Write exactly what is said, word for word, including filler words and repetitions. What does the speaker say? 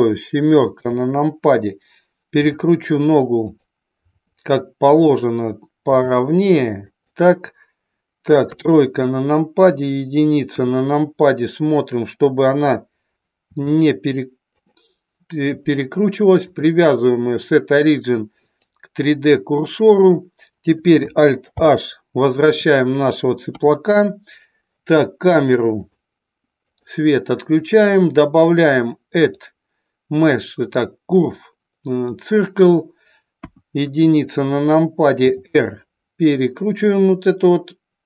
Семерка на нампаде. Перекручу ногу как положено поровнее. Так, так, тройка на нампаде, единица на нампаде. Смотрим, чтобы она не пере, перекручивалась. Привязываем ее Set Origin к три дэ курсору. Теперь Alt-H. Возвращаем нашего цыплака. Так, камеру, свет отключаем. Добавляем Add Mesh. Так, Curve Circle. Единица на нампаде R. Перекручиваем вот эту вот